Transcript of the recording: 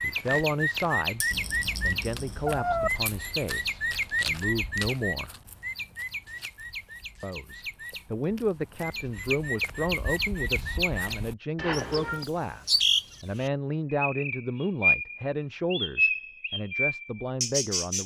He fell on his side, then gently collapsed upon his face, and moved no more. The window of the captain's room was thrown open with a slam and a jingle of broken glass, and a man leaned out into the moonlight, head and shoulders, and addressed the blind beggar on the